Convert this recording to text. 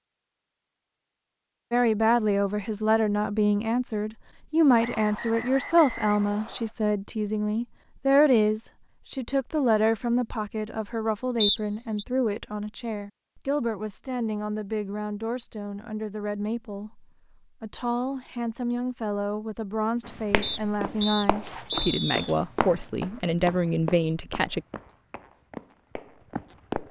very badly over his letter not being answered. "You might answer it yourself, Alma," she said teasingly. "There it is." She took the letter from the pocket of her ruffled apron and threw it on a chair. Gilbert was standing on the big round doorstone under the red maple, a tall, handsome young fellow with a bronzed face and laughing eyes, repeated Magua hoarsely and endeavoring in vain to catch a